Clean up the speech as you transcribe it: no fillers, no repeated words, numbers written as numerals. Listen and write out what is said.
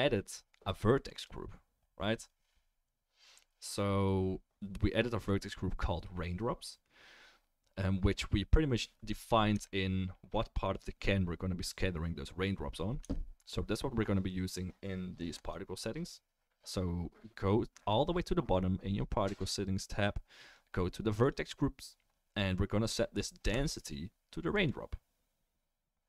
added a vertex group, right? So we added a vertex group called raindrops, which we pretty much defined in what part of the can we're going to be scattering those raindrops on. So that's what we're going to be using in these particle settings. So go all the way to the bottom in your particle settings tab, go to the vertex groups, and we're going to set this density to the raindrop.